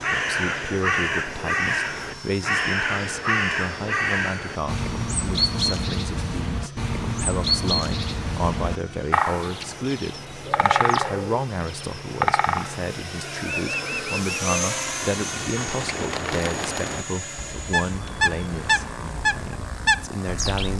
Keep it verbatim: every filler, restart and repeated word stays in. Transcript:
absolute purity of the protagonist, raises the entire scheme to a hyper-romantic arc in which the sufferings of thieves on Pelops' line are by their very horror excluded, and shows how wrong Aristotle was when he said in his treatise on the drama that it would be impossible to bear the spectacle of one blameless. It's in their dalliance